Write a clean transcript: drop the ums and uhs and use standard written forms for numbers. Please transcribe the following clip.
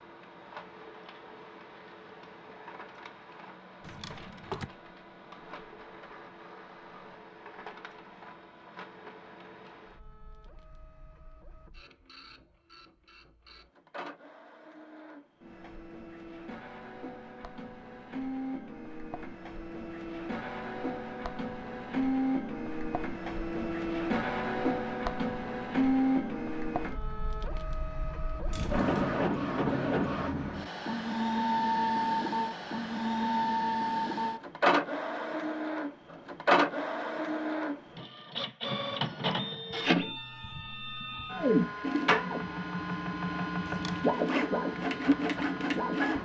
(no speech)